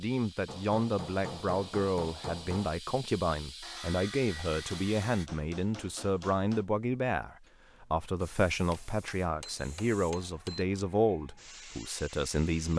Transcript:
deemed that yonder black-browed girl had been thy concubine, and I gave her to be a handmaiden to Sir Brian de Bois Guilbert, after the fashion of patriarchs and heroes of the days of old, who sit us in these